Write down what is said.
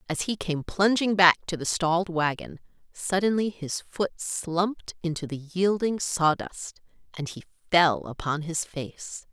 As he came plunging back to the stalled wagon, suddenly his foot slumped into the yielding sawdust, and he fell upon his face.